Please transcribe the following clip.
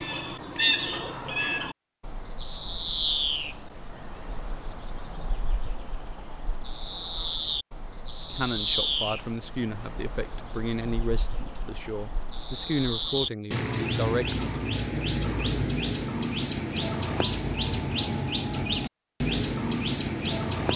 Cannon shot fired from the schooner had the effect of bringing any resident to the shore. The schooner accordingly proceeded directly to